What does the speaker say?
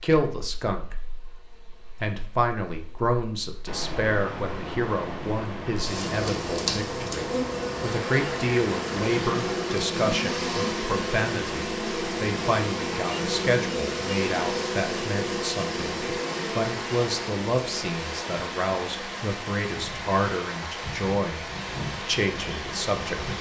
kill the skunk, and finally groans of despair when the hero won his inevitable victory. With a great deal of labor, discussion, and profanity, they finally got a schedule made out that meant something. But it was the love scenes that aroused the greatest ardor and joy. Changing the subject